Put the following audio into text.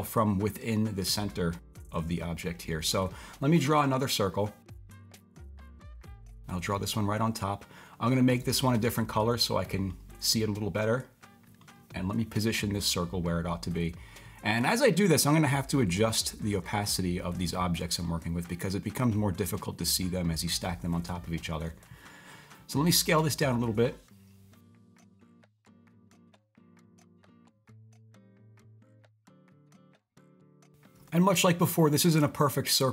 from within the center of the object here. So let me draw another circle. I'll draw this one right on top. I'm gonna make this one a different color so I can see it a little better. And let me position this circle where it ought to be. And as I do this, I'm gonna have to adjust the opacity of these objects I'm working with because it becomes more difficult to see them as you stack them on top of each other. So let me scale this down a little bit. And much like before, this isn't a perfect circle.